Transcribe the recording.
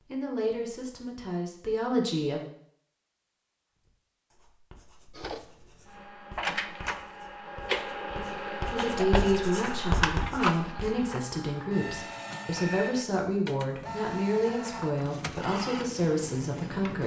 in the later systematized theology of the deities were not sharply defined and existed in groups. Have ever sought reward, not merely in spoil, but also the services of the conquered.